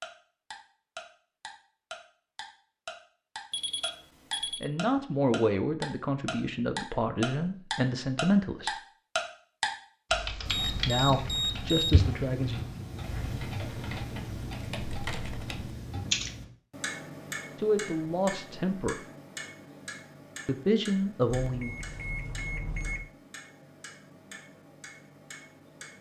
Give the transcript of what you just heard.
and not more wayward than the contribution of the partisan and the sentimentalist. Now, just as the dragons... to it the lost temper, the vision of only